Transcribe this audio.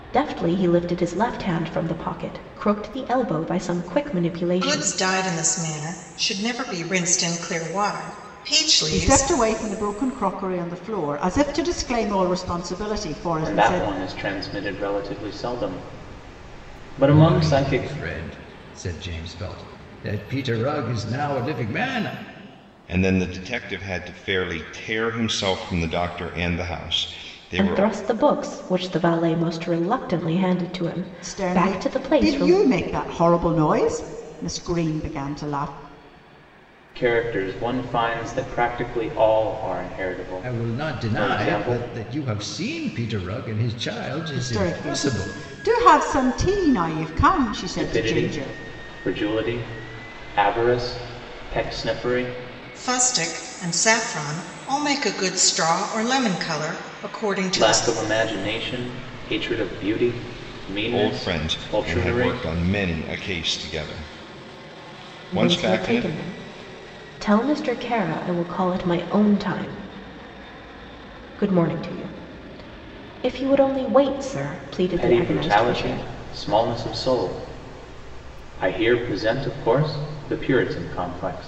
Deftly he lifted his left hand from the pocket, crooked the elbow by some quick manipulation. Goods dyed in this manner should never be rinsed in clear water. Peach leaves... He stepped away from the broken crockery on the floor, as if to disclaim all responsibility for it, and that one is transmitted relatively seldom. But among psychic... friend, said James Felt, that Peter Rugg is now a living man. And then the detective had to fairly tear himself from the doctor and the house. And thrust the books, which the valet most reluctantly handed to him, back to the place. Did you make that horrible noise? Miss Green began to laugh. Characters, one finds that practically all are inheritable. I will not deny that you have seen Peter Rugg and his child is impossible. Do have some tea now you've come, she said to Ginger. Fragility, avarice, peck-sniffery. Fustic and saffron all make a good straw or lemon color, according to lack of imagination, hatred of beauty, meanness, old friends, and had worked on many a case together. Once back in it, tell Mr. Kara I will call at my own time. Good morning to you. If you would only wait, sir, pleaded the agonized Fisher. Smallness of soul. I here present, of course, the Puritan complex.